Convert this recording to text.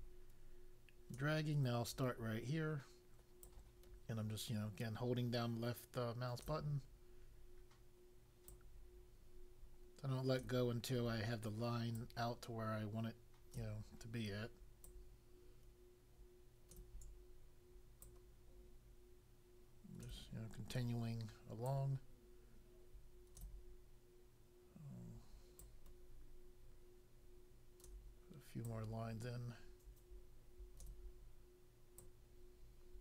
dragging. Now I'll start right here, and I'm just, again, holding down the left mouse button. I don't let go until I have the line out to where I want it, to be at. Just, continuing along. Put a few more lines in.